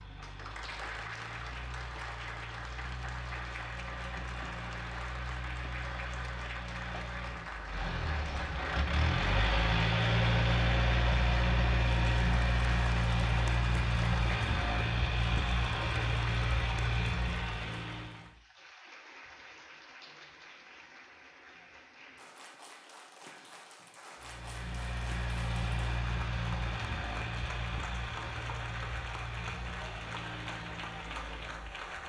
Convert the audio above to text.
(no speech)